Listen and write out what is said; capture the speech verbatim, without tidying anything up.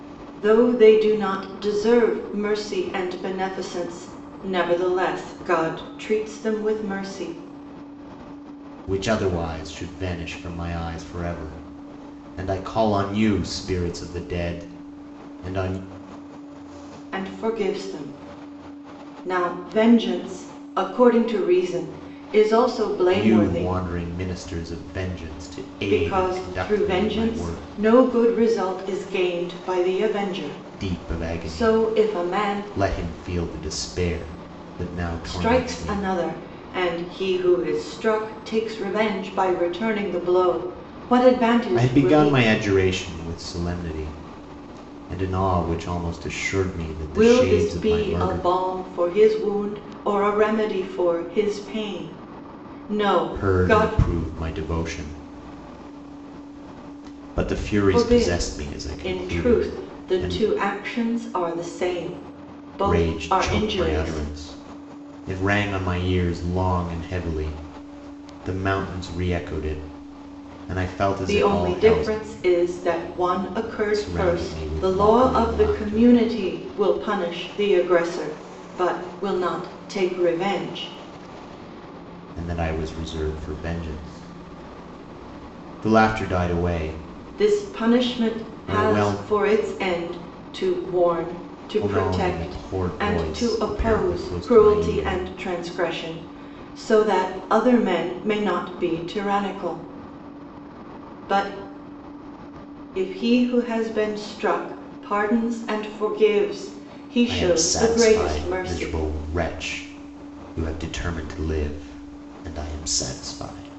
Though they do not deserve mercy and beneficence, nevertheless God treats them with mercy, which otherwise should vanish from my eyes forever. And I call on you, spirits of the dead, and on and forgives them. Now vengeance, according to reason, is also blameworthy. You wandering ministers of vengeance to aid because and conduct through vengeance no good result is gained by the avenger. Deep of agony. So if a man let him feel the despair that now strikes me. Another, and he who is struck takes revenge by returning the blow, what advantage? I had begun my adjuration with solemnity, and an awe which almost assured me that the will shades of my murder... Will this be a balm for his wound, or a remedy for his pain? No, heard God... and approved my devotion. But the furies forbid. Possessed me as I concluded. In truth, the two actions are the same. Both rage are injuries. My utterance. It rang on my ears long and heavily. The mountains re-echoed it, and I felt as the if only difference is that one occurred first. The law of the community will punish the aggressor, but will not take revenge. And that I was reserved for vengeance. The laughter died away. This punishment has well, for its end to warn, to protect, and to oppose cruelty and transgression, so that other men may not be tyrannical. But if he who has been struck pardons and forgives, he shows the greatest mercy. Miserable wretch, you have determined to live, and I am satisfied.